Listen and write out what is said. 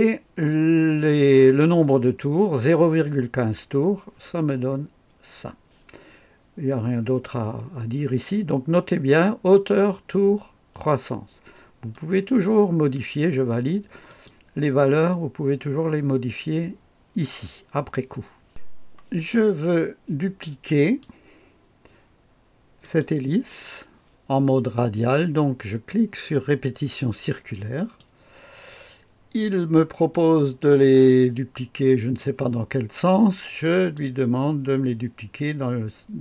Et le nombre de tours, 0,15 tours, ça me donne ça. Il n'y a rien d'autre à dire ici. Donc notez bien, hauteur, tour, croissance. Vous pouvez toujours modifier, je valide, les valeurs, vous pouvez toujours les modifier ici, après coup. Je veux dupliquer cette hélice en mode radial, donc je clique sur répétition circulaire. Il me propose de les dupliquer, je ne sais pas dans quel sens, je lui demande de me les dupliquer dans le